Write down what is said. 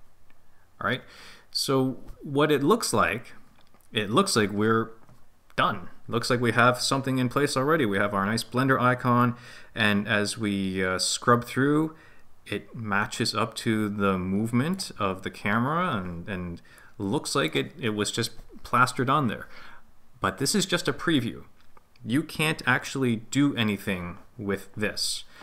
All right, so what it looks like we're done. Looks like we have something in place already. We have our nice Blender icon, and as we scrub through, it matches up to the movement of the camera, and looks like it was just plastered on there. But this is just a preview. You can't actually do anything with this.